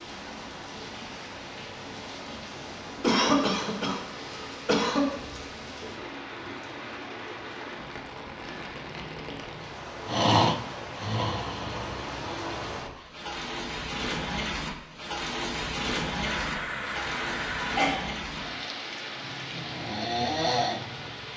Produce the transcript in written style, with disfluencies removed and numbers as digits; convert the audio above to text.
(no speech)